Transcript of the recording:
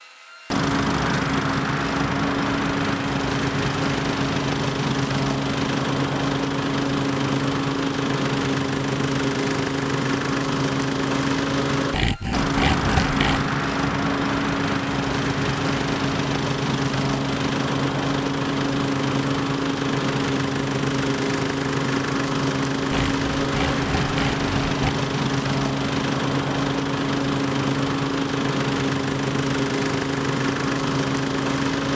(no speech)